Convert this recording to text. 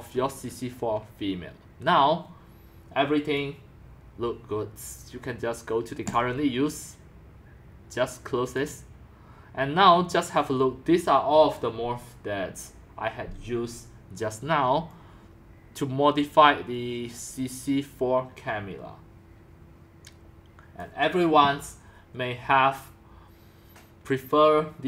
your CC4 female. Now everything look good. You can just go to the currently used, just close this, and now just have a look. These are all of the morph that I had used just now to modify the CC4 Camilla. And everyone may have prefer